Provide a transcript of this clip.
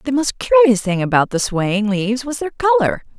The most curious thing about the swaying leaves was their color.